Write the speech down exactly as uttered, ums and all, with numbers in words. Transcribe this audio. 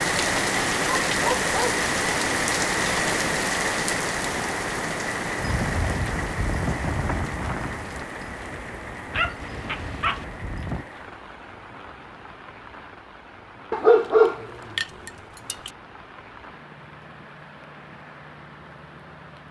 (no speech)